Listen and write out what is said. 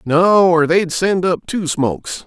No, or they'd send up 2 smokes.